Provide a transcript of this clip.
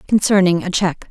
concerning a check.